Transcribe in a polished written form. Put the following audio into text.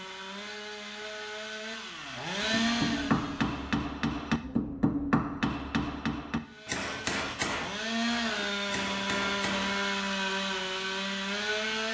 (no speech)